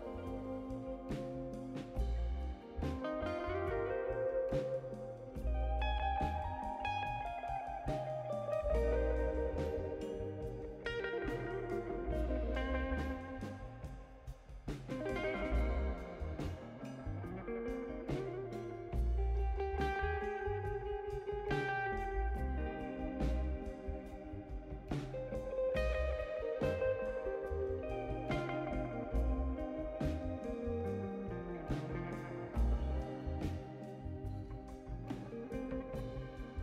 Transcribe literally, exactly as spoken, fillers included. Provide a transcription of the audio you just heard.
(no speech)